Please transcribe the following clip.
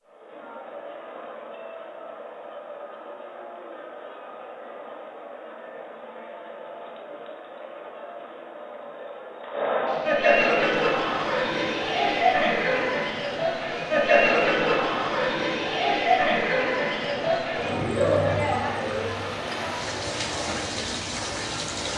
(no speech)